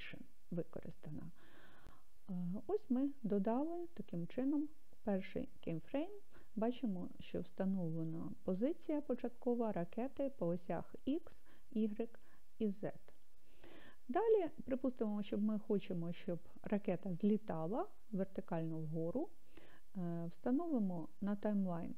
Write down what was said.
використана. Ось ми додали таким чином перший кейфрейм. Бачимо, що встановлена позиція початкова ракети по осях X, Y і Z. Далі припустимо, що ми хочемо, щоб ракета злітала вертикально вгору. Встановимо на таймлайн